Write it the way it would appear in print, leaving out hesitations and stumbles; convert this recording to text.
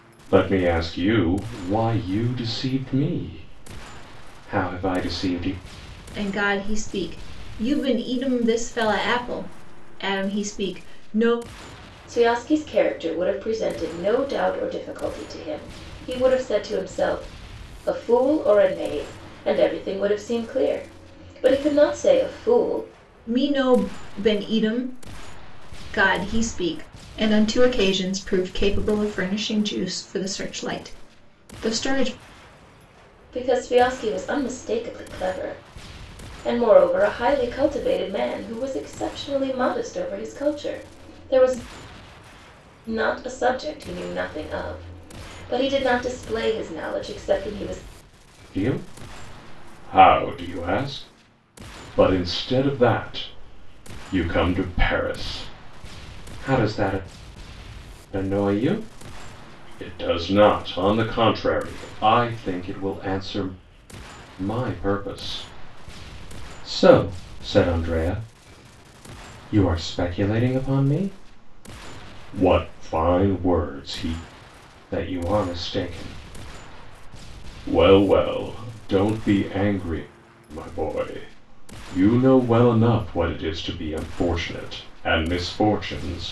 Let me ask you why you deceived me. How have I deceived you? And God he speak, you've been eating this fella apple. Adam he speak, no. Swijalski's character would have presented no doubt or difficulty to him. He would have said to himself, a fool or a knave, and everything would have seemed clear. But he could not say a fool. Me no ben eatem. God he speak, and on 2 occasions proved capable of furnishing juice for the searchlight. The storage... Because Swijalski was unmistakably clever, and moreover a highly cultivated man who was exceptionally modest over his culture. There was not a subject he knew nothing of, but he did not display his knowledge except when he was... You? How, do you ask? But instead of that, you come to Paris. How does that annoy you? It does not. On the contrary, I think it will answer my purpose. So, said Andrea, you are speculating upon me? What fine words, that you are mistaken. Well, well, don't be angry, my boy. You know well enough what it is to be unfortunate, and misfortunes